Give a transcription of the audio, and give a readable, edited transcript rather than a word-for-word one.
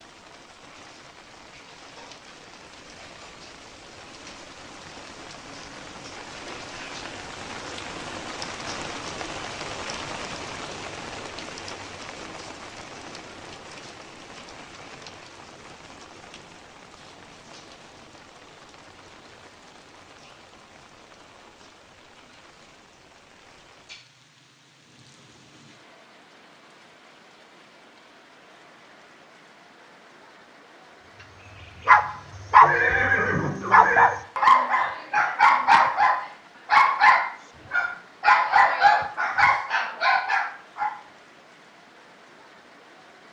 (no speech)